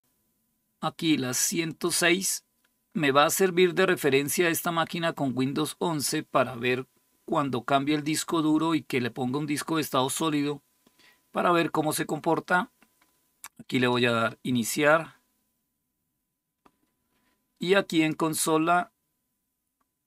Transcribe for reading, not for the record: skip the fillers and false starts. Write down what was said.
Aquí la 106 me va a servir de referencia a esta máquina con Windows 11 para ver cuando cambie el disco duro y que le ponga un disco de estado sólido para ver cómo se comporta. Aquí le voy a dar iniciar y aquí en consola